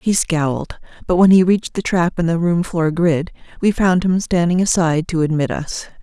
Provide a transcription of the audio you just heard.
He scowled, but when he reached the trap in the room floor grid, we found him standing aside to admit us.